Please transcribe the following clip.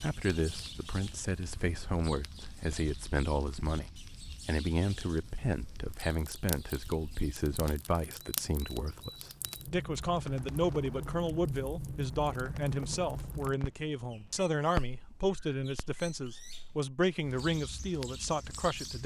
After this, the prince set his face homewards, as he had spent all his money, and he began to repent of having spent his gold pieces on advice that seemed worthless. Dick was confident that nobody but Colonel Woodville, his daughter, and himself were in the cave home. The Southern Army, posted in its defenses, was breaking the ring of steel that sought to crush it to death.